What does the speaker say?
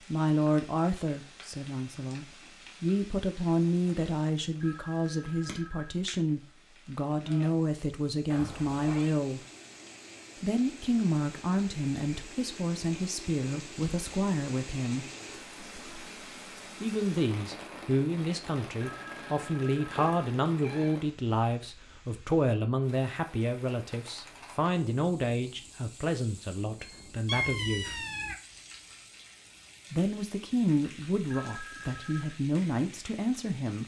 My lord Arthur, said Launcelot, ye put upon me that I should be cause of his departition. God knoweth it was against my will. Then King Mark armed him, and took his horse and his spear, with a squire with him. Even these, who in this country often lead hard and unrewarded lives of toil among their happier relatives, find in old age a pleasanter lot than that of youth. Then was the king wood wroth that he had no knights to answer him,